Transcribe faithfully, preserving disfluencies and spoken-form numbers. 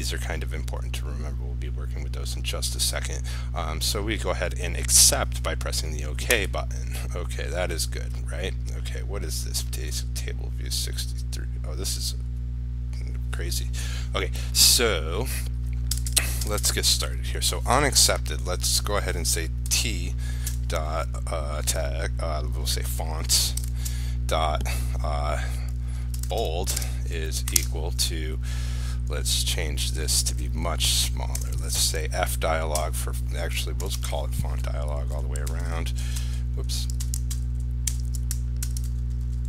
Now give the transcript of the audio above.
These are kind of important to remember. We'll be working with those in just a second. Um, so we go ahead and accept by pressing the OK button. Okay, that is good, right? Okay, what is this? Table view sixty-three. Oh, this is crazy. Okay, so let's get started here. So on accepted, let's go ahead and say t dot uh, tag. Uh, we'll say fonts dot uh, bold is equal to. Let's change this to be much smaller. Let's say F dialog for, actually we'll call it font dialog all the way around. Whoops.